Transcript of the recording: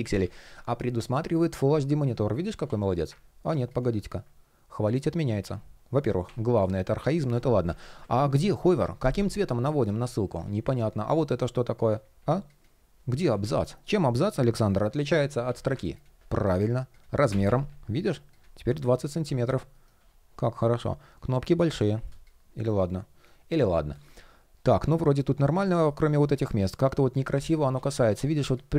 пикселей, а предусматривает Full HD монитор. Видишь, какой молодец? А нет, погодите-ка. Хвалить отменяется. Во-первых, главное, это архаизм, но это ладно. А где ховер? Каким цветом наводим на ссылку? Непонятно. А вот это что такое? А? Где абзац? Чем абзац, Александр, отличается от строки? Правильно. Размером. Видишь? Теперь 20 сантиметров. Как хорошо. Кнопки большие. Или ладно? Или ладно. Так, ну вроде тут нормально, кроме вот этих мест. Как-то вот некрасиво оно касается. Видишь, вот